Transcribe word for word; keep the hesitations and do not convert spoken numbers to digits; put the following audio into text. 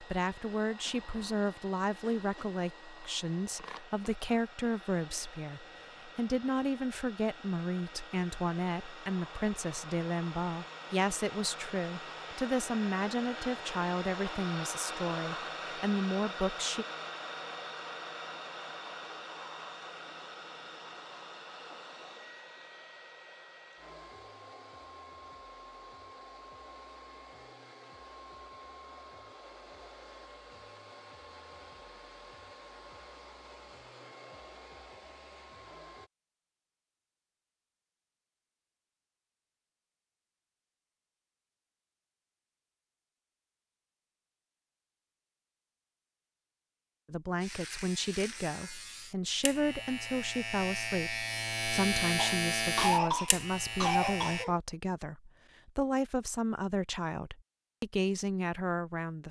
but afterwards she preserved lively recollections of the character of Robespierre, and did not even forget Marie Antoinette and the Princess de Lamballe. Yes, it was true. To this imaginative child, everything was a story, and the more books she the blankets when she did go, and shivered until she fell asleep. Sometimes she used to feel as if it must be another life altogether, the life of some other child, gazing at her around the